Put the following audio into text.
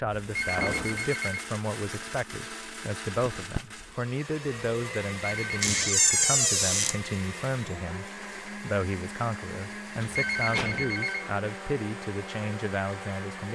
shot of the saddle proved different from what was expected, as to both of them, for neither did those that invited Demetrius to come to them continue firm to him, though he was conqueror, and 6,000 Jews, out of pity to the change of Alexander's condition,